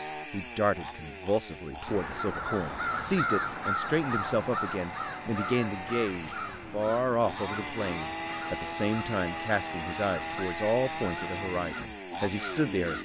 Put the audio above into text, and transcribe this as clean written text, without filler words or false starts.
He darted convulsively toward the silver coin, seized it, and straightened himself up again, then began to gaze far off over the plain, at the same time casting his eyes towards all points of the horizon. As he stood there,